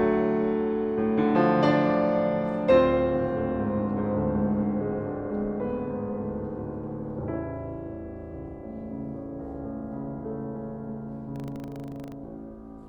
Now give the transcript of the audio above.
(no speech)